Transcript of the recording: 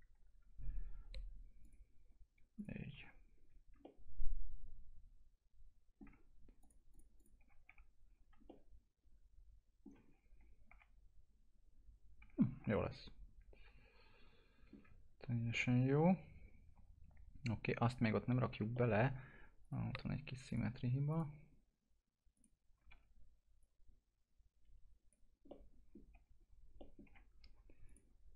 Így. Jó lesz. Teljesen jó. Oké, azt még ott nem rakjuk bele. Ott van egy kis szimmetri hiba.